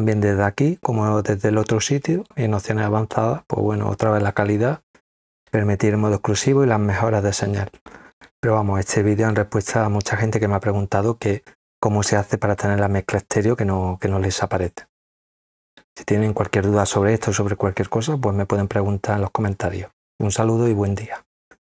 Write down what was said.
También desde aquí, como desde el otro sitio, y en opciones avanzadas, pues bueno, otra vez la calidad, permitir el modo exclusivo y las mejoras de señal. Pero vamos, este vídeo en respuesta a mucha gente que me ha preguntado que cómo se hace para tener la mezcla estéreo que no les aparece. Si tienen cualquier duda sobre esto o sobre cualquier cosa, pues me pueden preguntar en los comentarios. Un saludo y buen día.